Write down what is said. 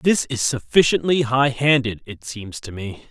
This is sufficiently high-handed, it seems to me.